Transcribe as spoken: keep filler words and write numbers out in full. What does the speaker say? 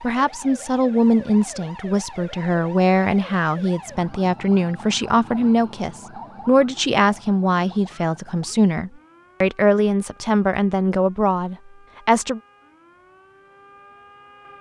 Perhaps some subtle woman instinct whispered to her where and how he had spent the afternoon, for she offered him no kiss, nor did she ask him why he'd failed to come sooner. Married early in September and then go abroad. Esther